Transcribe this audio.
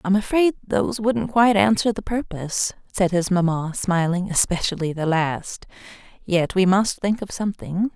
"I'm afraid those wouldn't quite answer the purpose," said his mamma, smiling, "especially the last. Yet we must think of something.